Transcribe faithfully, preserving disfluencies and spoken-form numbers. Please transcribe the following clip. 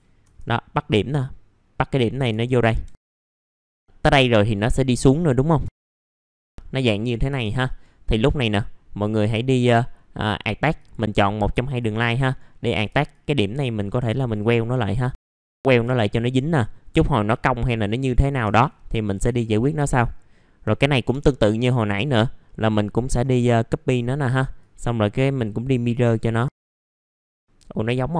Đó, bắt điểm nè. Bắt cái điểm này nó vô đây. Tới đây rồi thì nó sẽ đi xuống rồi đúng không? Nó dạng như thế này ha. Thì lúc này nè, mọi người hãy đi uh, uh, attack. Mình chọn một trong hai đường line ha. Đi attack. Cái điểm này mình có thể là mình queo nó lại ha. Queo nó lại cho nó dính nè. Chút hồi nó cong hay là nó như thế nào đó thì mình sẽ đi giải quyết nó sau. Rồi cái này cũng tương tự như hồi nãy nữa. Là mình cũng sẽ đi uh, copy nó nè ha. Xong rồi cái mình cũng đi mirror cho nó. Ủa nó giống không?